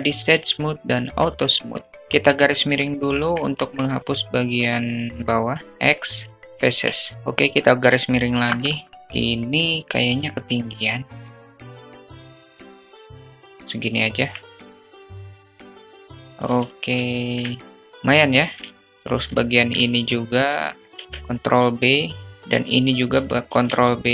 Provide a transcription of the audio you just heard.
di set smooth dan auto smooth. Kita garis miring dulu untuk menghapus bagian bawah X faces. Oke, kita garis miring lagi. Ini kayaknya ketinggian. Segini aja. Oke, lumayan ya. Terus bagian ini juga Ctrl B, dan ini juga Ctrl B.